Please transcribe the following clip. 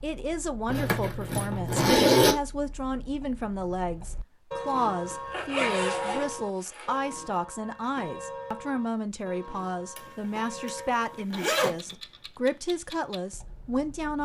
It is a wonderful performance because it has withdrawn even from the legs, claws, feelers, bristles, eye stalks, and eyes. After a momentary pause, the master spat in his fist, gripped his cutlass, went down